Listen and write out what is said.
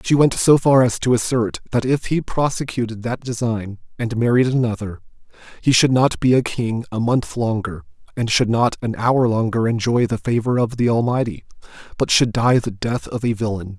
She went so far as to assert that if he prosecuted that design and married another, he should not be a king a month longer, and should not an hour longer enjoy the favor of the Almighty, but should die the death of a villain.